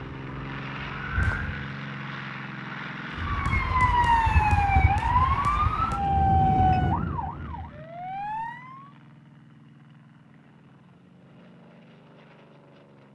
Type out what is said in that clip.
(no speech)